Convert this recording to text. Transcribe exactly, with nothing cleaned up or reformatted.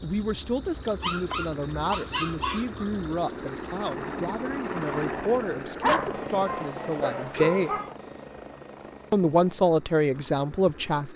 We were still discussing this and other matters when the sea grew rough and clouds, gathering from every quarter, obscured with darkness the light of day. On the one solitary example of chastity